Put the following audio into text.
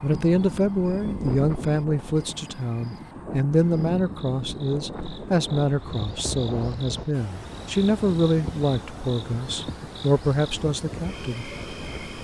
But at the end of February, the young family flits to town, and then the Manor Cross is as Manor Cross so long has been. She never really liked poor Gus, nor perhaps does the captain.